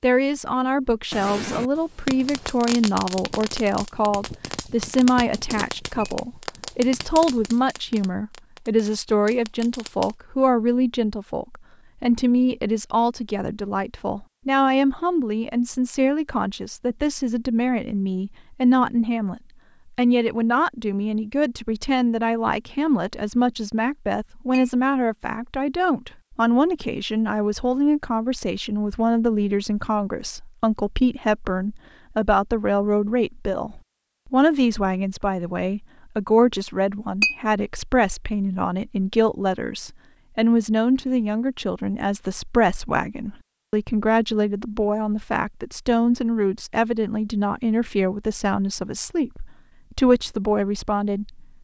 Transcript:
There is on our bookshelves a little pre-Victorian novel or tale called The Semi-Attached Couple. It is told with much humor. It is a story of gentlefolk who are really gentlefolk, and to me it is altogether delightful. Now I am humbly and sincerely conscious that this is a demerit in me and not in Hamlet, and yet it would not do me any good to pretend that I like Hamlet as much as Macbeth, when as a matter of fact I don't. On one occasion I was holding a conversation with one of the leaders in Congress, Uncle Pete Hepburn, about the railroad rate bill. One of these wagons, by the way, a gorgeous red one, had Express painted on it in gilt letters, and was known to the younger children as the Spress wagon. He congratulated the boy on the fact that stones and roots evidently did not interfere with the soundness of his sleep, to which the boy responded,